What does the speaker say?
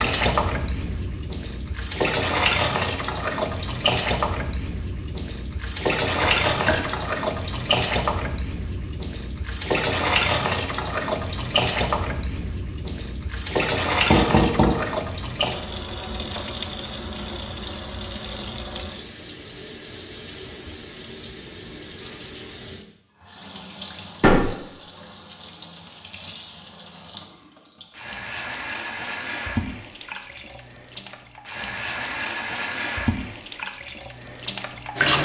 (no speech)